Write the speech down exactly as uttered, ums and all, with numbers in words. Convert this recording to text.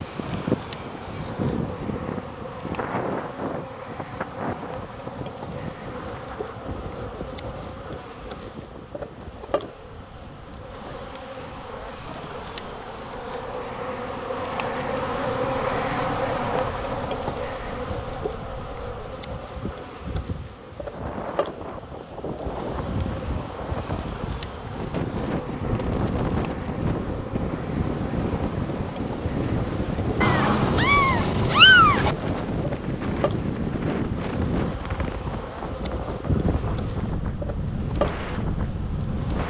(no speech)